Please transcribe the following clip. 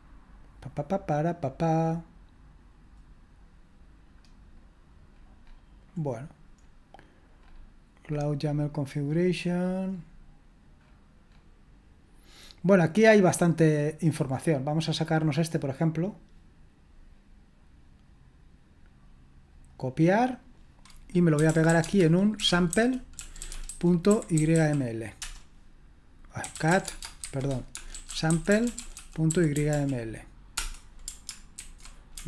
Bueno, CloudYAML Configuration. Bueno, aquí hay bastante información. Vamos a sacarnos este, por ejemplo. Copiar. Y me lo voy a pegar aquí en un sample.yml. Sample.yml.